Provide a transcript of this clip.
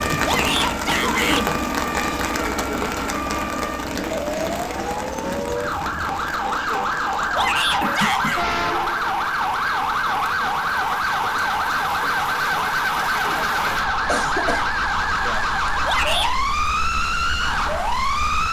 (no speech)